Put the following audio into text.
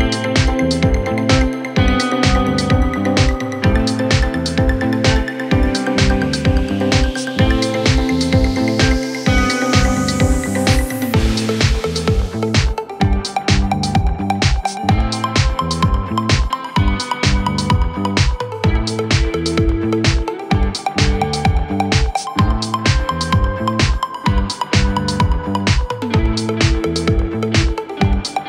(no speech)